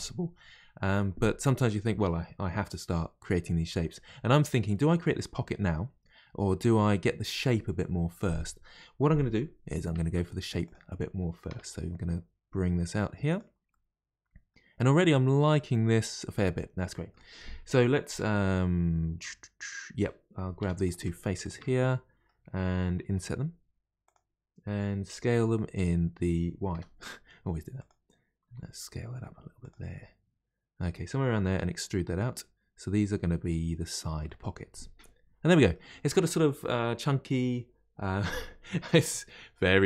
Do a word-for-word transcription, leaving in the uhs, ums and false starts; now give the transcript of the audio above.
possible. Um, but sometimes you think, well, I, I have to start creating these shapes. And I'm thinking, do I create this pocket now? Or do I get the shape a bit more first? What I'm going to do is I'm going to go for the shape a bit more first. So I'm going to bring this out here. And already I'm liking this a fair bit. That's great. So let's, um, yep, I'll grab these two faces here and inset them. And scale them in the Y. Always do that. Let's scale that up a little bit there. Okay, somewhere around there, and extrude that out. So these are going to be the side pockets. And there we go. It's got a sort of uh, chunky, uh, it's very